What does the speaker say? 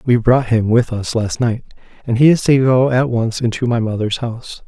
We brought him with us last night, and he is to go at once into my mother's house.